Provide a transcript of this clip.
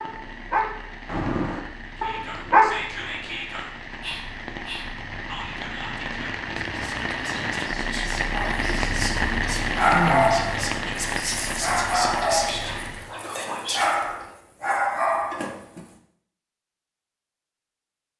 (no speech)